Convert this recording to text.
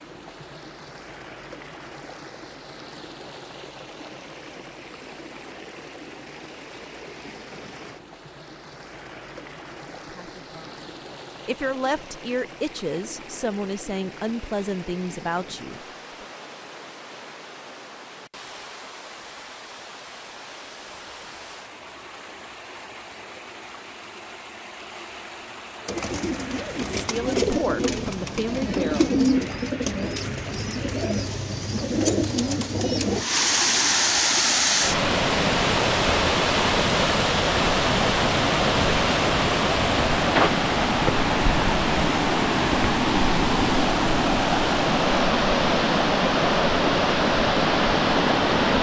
If your left ear itches, someone is saying unpleasant things about you. Stealing pork from the family barrels.